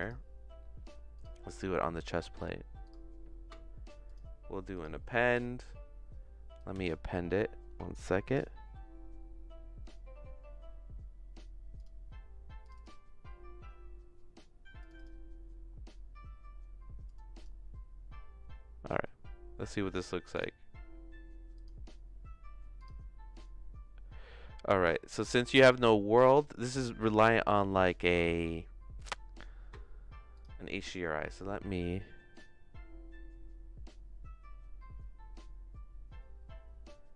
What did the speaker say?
Let's do it on the chest plate. We'll do an append. Let me append it. 1 second. Alright, let's see what this looks like. Alright, so since you have no world, this is reliant on like an HDRI. So let me